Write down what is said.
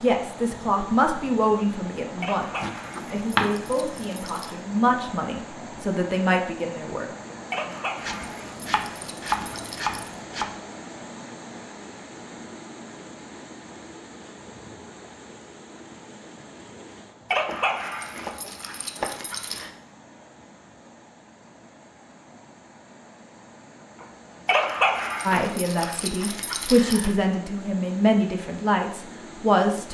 Yes, this cloth must be woven from beginning one, and he gave both he and Proctor much money so that they might begin their work. Piety of that city, which he presented to him in many different lights, was